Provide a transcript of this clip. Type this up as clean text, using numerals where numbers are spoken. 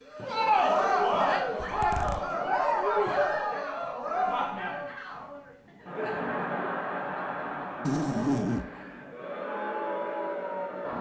(no speech)